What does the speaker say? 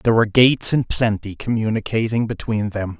There were gates in plenty communicating between them.